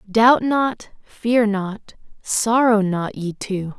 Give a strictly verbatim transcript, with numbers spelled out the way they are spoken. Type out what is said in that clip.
Doubt not, fear not, sorrow not, ye two.